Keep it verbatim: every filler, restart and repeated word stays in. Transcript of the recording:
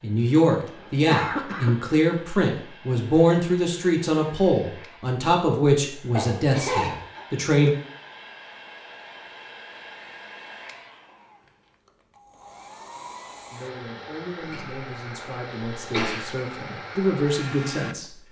In New York, the Act, in clear print, was borne through the streets on a pole, on top of which was a death's head. The trade There were only when his name was inscribed among slaves who served him. The reverse of good sense.